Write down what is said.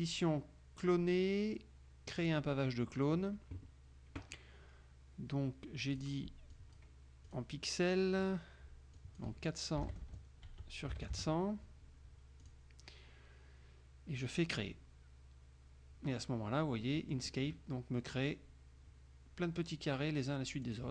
Édition cloner, créer un pavage de clone. Donc j'ai dit en pixels, donc 400 sur 400. Et je fais créer. Et à ce moment-là, vous voyez, Inkscape donc me crée plein de petits carrés les uns à la suite des autres.